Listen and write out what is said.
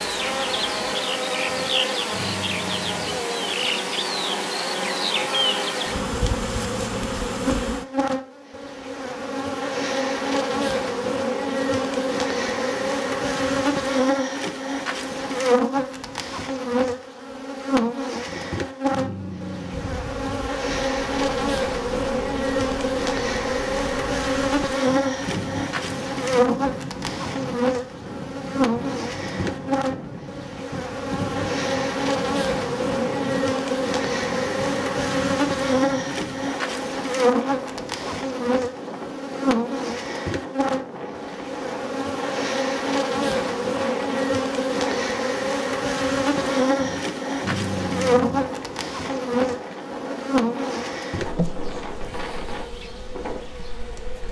(no speech)